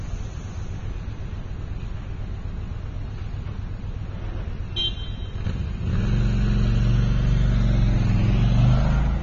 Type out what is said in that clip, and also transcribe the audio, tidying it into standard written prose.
(no speech)